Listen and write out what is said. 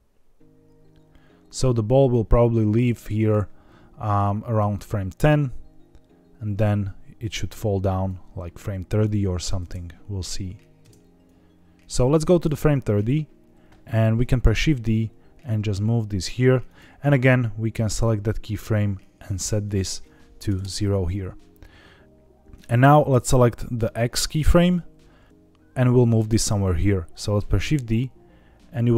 So the ball will probably leave here around frame 10, and then it should fall down like frame 30 or something, we'll see. So let's go to the frame 30, and we can press Shift D and just move this here, and again we can select that keyframe and set this to 0 here. And now let's select the X keyframe and we'll move this somewhere here. So let's press Shift D and you will